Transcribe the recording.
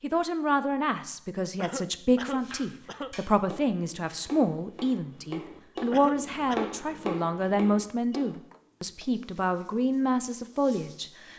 He thought him rather an ass because he had such big front teeth. The proper thing is to have small, even teeth, and wore his hair a trifle longer than most men do. His nose peeped above green masses of foliage,